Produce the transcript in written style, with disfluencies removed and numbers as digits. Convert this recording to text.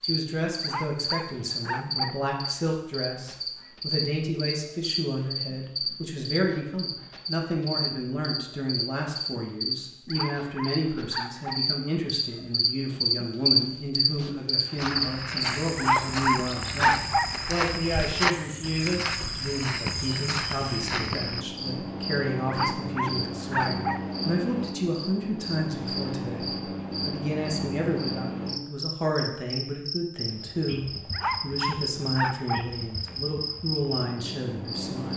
She was dressed as though expecting someone, in a black silk dress, with a dainty lace fichu on her head, which was very becoming. Nothing more had been learnt during the last 4 years, even after many persons had become interested in the beautiful young woman into whom Agrafena Alexandrovna had meanwhile fell. Well, I should refuse it. Obviously banished, but carrying off his confusion with a swagger. And I've looked at you 100 times before today. I began asking everyone about you. It was a horrid thing, but a good thing, too. Luzhinka smiled dreamily, and a little cruel line showed in her smile.